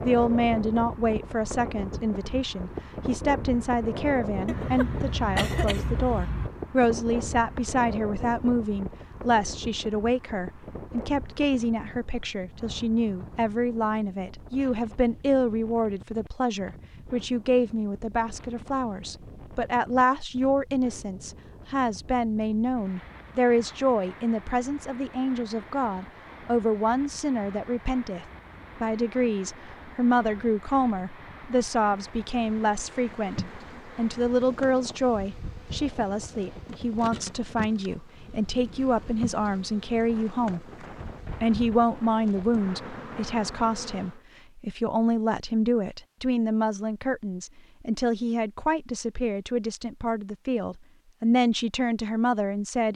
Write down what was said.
The old man did not wait for a second invitation. He stepped inside the caravan, and the child closed the door. Rosalie sat beside her without moving, lest she should awake her, and kept gazing at her picture till she knew every line of it. "You have been ill rewarded for the pleasure which you gave me with the basket of flowers. But at last your innocence has been made known. There is joy in the presence of the angels of God over one sinner that repenteth." By degrees her mother grew calmer, the sobs became less frequent, and to the little girl's joy she fell asleep. "He wants to find you and take you up in his arms and carry you home. And he won't mind the wound it has cost him, if you'll only let him do it." Between the muslin curtains until he had quite disappeared to a distant part of the field, and then she turned to her mother and said,